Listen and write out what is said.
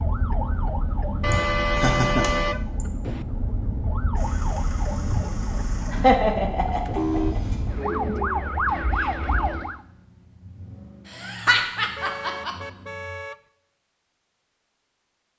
(no speech)